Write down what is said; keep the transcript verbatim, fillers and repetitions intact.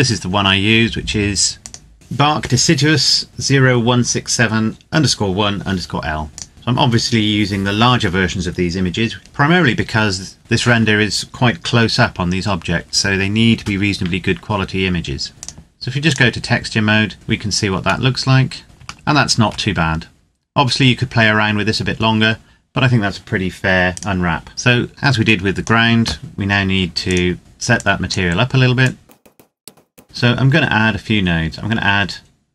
This is the one I used, which is Bark Deciduous zero one six seven underscore one underscore L. So I'm obviously using the larger versions of these images, primarily because this render is quite close up on these objects, so they need to be reasonably good quality images. So if you just go to texture mode, we can see what that looks like, and that's not too bad. Obviously you could play around with this a bit longer, but I think that's a pretty fair unwrap. So as we did with the ground, we now need to set that material up a little bit. So I'm going to add a few nodes. I'm going to add